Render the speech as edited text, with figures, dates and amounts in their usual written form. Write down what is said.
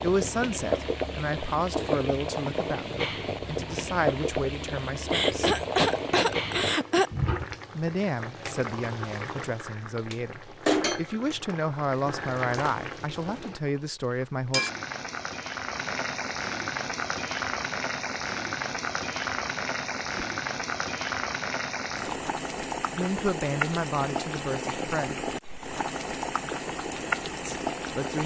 It was sunset, and I paused for a little to look about me, and to decide which way to turn my steps. "Madame," said the young man, addressing Zovieta, "if you wish to know how I lost my right eye, I shall have to tell you the story of my whole..." Then to abandon my body to the birds of prey. But through